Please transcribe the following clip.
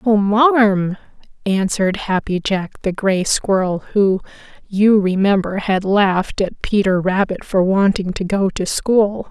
"Oh, Marm," answered Happy Jack the Gray Squirrel, who, you remember, had laughed at Peter Rabbit for wanting to go to school.